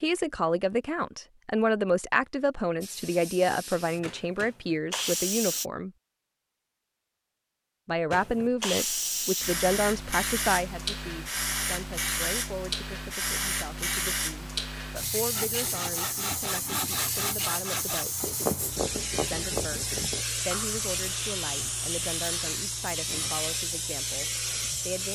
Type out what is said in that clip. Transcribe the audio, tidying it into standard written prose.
He is a colleague of the Count, and one of the most active opponents to the idea of providing the Chamber of Peers with a uniform. By a rapid movement, which the gendarme's practiced eye had perceived, Dantes sprang forward to precipitate himself into the sea, but 4 vigorous arms seized him as his feet skimmed the bottom of the boat. He descended first, then he was ordered to alight, and the gendarmes on each side of him followed his example. They advanced